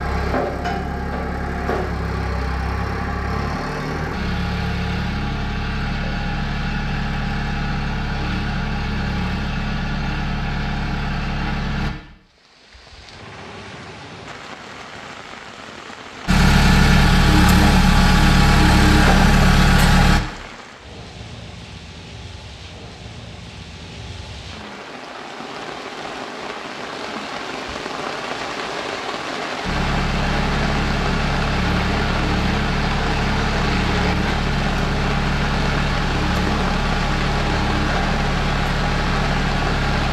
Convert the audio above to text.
(no speech)